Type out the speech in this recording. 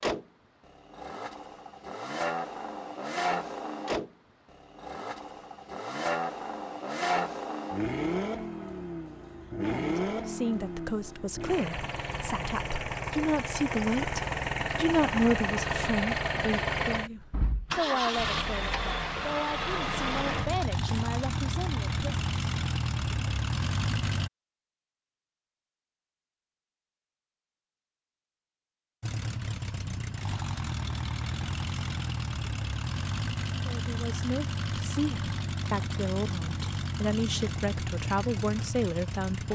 Seeing that the coast was clear, sat up. "Do you not see the light? Did you not know there was a friend waiting for you?" So I let it go at that, though I couldn't see no advantage in my representing a prisoner. There was no sea back to their old home, and any shipwrecked or travel-worn sailor found